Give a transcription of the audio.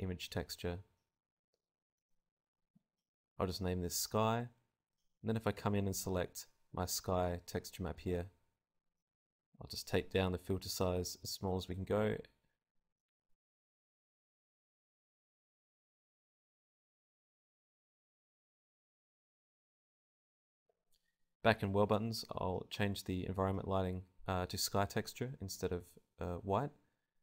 image texture. I'll just name this sky. And then if I come in and select my sky texture map here, I'll just take down the filter size as small as we can go. Back in World Buttons, I'll change the environment lighting to sky texture instead of white.